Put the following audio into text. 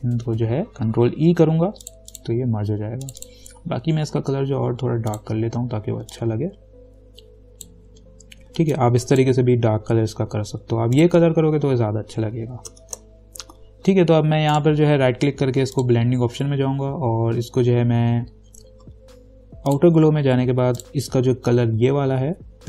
इनको जो है कंट्रोल ई करूँगा तो ये मर्ज हो जाएगा। बाकी मैं इसका कलर जो और थोड़ा डार्क कर लेता हूँ ताकि वो अच्छा लगे। ठीक है, आप इस तरीके से भी डार्क कलर इसका कर सकते हो। आप ये कलर करोगे तो ज़्यादा अच्छा लगेगा। ठीक है, तो अब मैं यहाँ पर जो है राइट क्लिक करके इसको ब्लेंडिंग ऑप्शन में जाऊँगा और इसको जो है मैं आउटर ग्लो में जाने के बाद इसका जो कलर ये वाला है